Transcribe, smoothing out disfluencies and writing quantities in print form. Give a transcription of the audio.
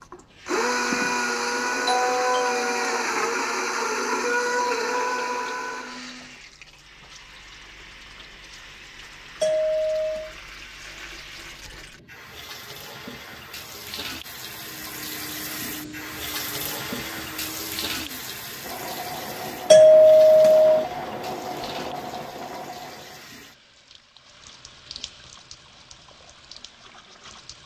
(no speech)